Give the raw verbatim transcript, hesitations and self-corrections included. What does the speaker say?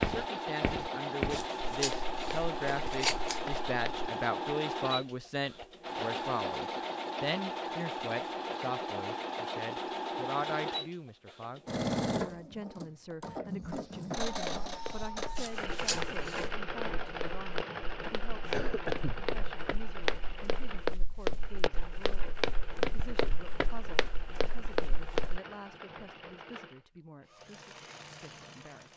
Circumstances under which this telegraphic dispatch about Phileas Fogg was sent were as follows: "Then, here's what," soft voice, she said. "What ought I to do, Mister Fogg?" "You are a gentleman, sir, and a Christian clergyman. What I have said and shall say is confided to my guardian, to be held secret in confession of misery, and hidden from the court gaze of the world." The physician looked puzzled, hesitated, and at last requested his visitor to be more explicit. This was embarrassing.